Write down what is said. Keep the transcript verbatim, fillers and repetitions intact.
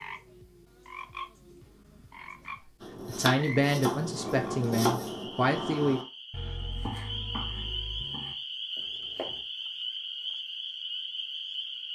A tiny band of unsuspecting men quietly wait.